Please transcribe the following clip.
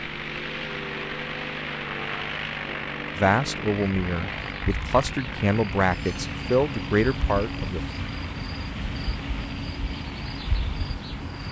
Vast oval mirror with clustered candle brackets filled the greater part of the